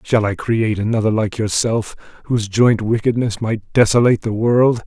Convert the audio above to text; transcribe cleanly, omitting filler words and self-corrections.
Shall I create another like yourself, whose joint wickedness might desolate the world?